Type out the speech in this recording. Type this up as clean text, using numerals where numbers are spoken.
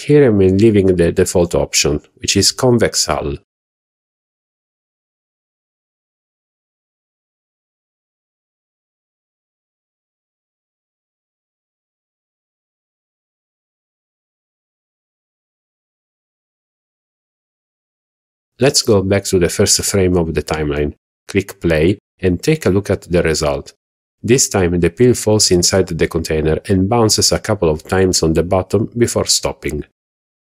Here I'm leaving the default option, which is convex hull. Let's go back to the first frame of the timeline, click play, and take a look at the result. This time the pill falls inside the container and bounces a couple of times on the bottom before stopping.